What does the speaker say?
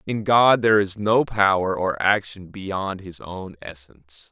In God there is no power or action beyond His own essence.